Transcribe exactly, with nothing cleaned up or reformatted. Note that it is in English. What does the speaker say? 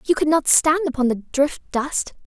You could not stand upon the drift dust?